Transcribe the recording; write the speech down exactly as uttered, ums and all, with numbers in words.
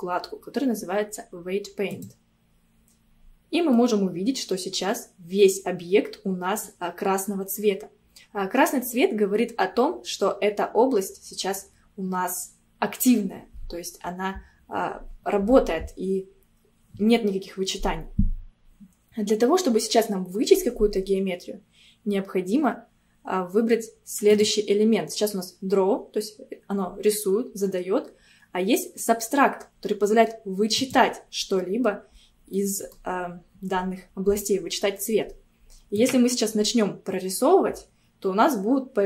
вкладку, которая называется Weight Paint. И мы можем увидеть, что сейчас весь объект у нас красного цвета. Красный цвет говорит о том, что эта область сейчас у нас активная, то есть она работает и нет никаких вычитаний. Для того, чтобы сейчас нам вычесть какую-то геометрию, необходимо выбрать следующий элемент. Сейчас у нас draw, то есть оно рисует, задает, а есть subtract, который позволяет вычитать что-либо из э, данных областей, вычитать цвет. И если мы сейчас начнем прорисовывать, то у нас будут